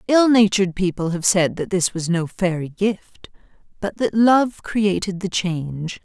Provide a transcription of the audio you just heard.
Ill-natured people have said that this was no fairy gift, but that love created the change,